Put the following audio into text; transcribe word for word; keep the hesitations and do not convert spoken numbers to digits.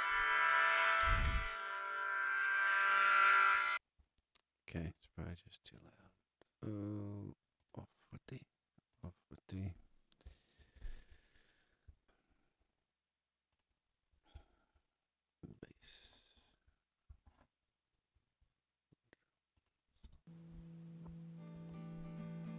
Okay, it's probably just too loud. Oh, off with the, off with the.